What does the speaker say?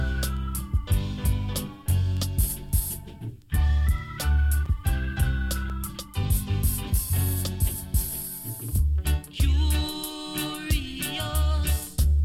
(no speech)